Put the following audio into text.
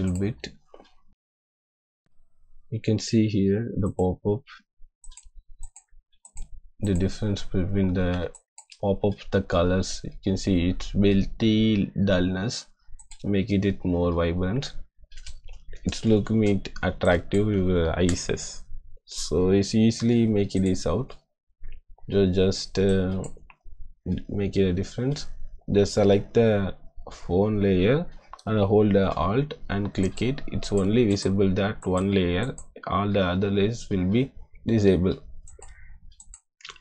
little bit. You can see here the pop-up, the difference between the pop-up, the colors. You can see it's teal dullness, making it more vibrant. It's looking attractive with your eyes, so it's easily making this out. Just make it a difference. Just select the phone layer and hold the Alt and click it. It's only visible that one layer, all the other layers will be disabled.